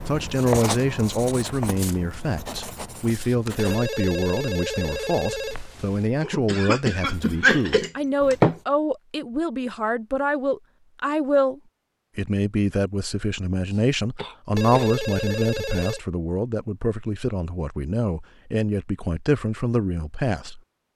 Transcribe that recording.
Such generalizations always remain mere facts. We feel that there might be a world in which they were false, though in the actual world they happen to be true. I know it. Oh, it will be hard, but I will. It may be that with sufficient imagination, a novelist might invent a past for the world that would perfectly fit onto what we know, and yet be quite different from the real past.